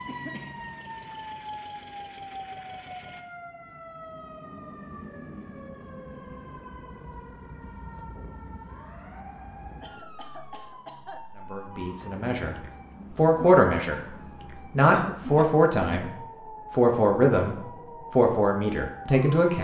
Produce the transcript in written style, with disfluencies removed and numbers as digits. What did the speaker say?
Number of beats in a measure. 4/4 measure. Not 4/4 time, 4/4 rhythm, 4/4 meter. Take into account